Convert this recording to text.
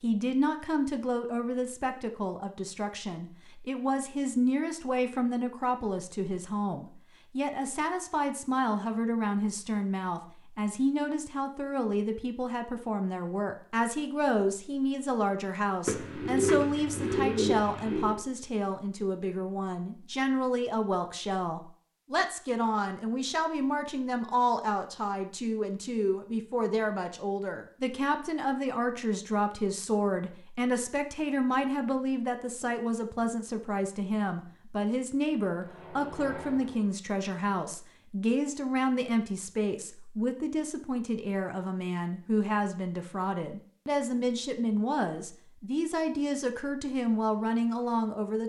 He did not come to gloat over the spectacle of destruction. It was his nearest way from the necropolis to his home. Yet a satisfied smile hovered around his stern mouth as he noticed how thoroughly the people had performed their work. As he grows, he needs a larger house, and so leaves the tight shell and pops his tail into a bigger one, generally a whelk shell. Let's get on, and we shall be marching them all out tied 2 and 2 before they're much older. The captain of the archers dropped his sword, and a spectator might have believed that the sight was a pleasant surprise to him, but his neighbor, a clerk from the king's treasure house, gazed around the empty space with the disappointed air of a man who has been defrauded. As the midshipman was, these ideas occurred to him while running along over the